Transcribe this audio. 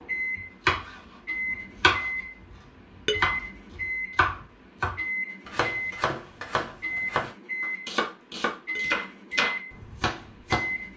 (no speech)